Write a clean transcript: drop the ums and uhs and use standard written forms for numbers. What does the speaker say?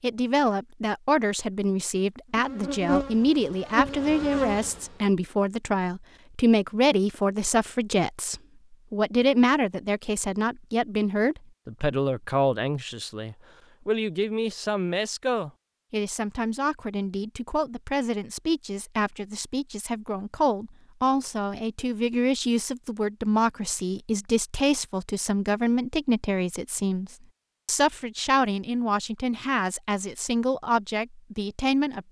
It developed that orders had been received at the jail immediately after the arrests and before the trial to make ready for the suffragettes. What did it matter that their case had not yet been heard? The peddler called anxiously, "Will you give me some mescal?" It is sometimes awkward indeed to quote the president's speeches after the speeches have grown cold. Also, a too vigorous use of the word democracy is distasteful to some government dignitaries, it seems. Suffrage shouting in Washington has as its single object the attainment of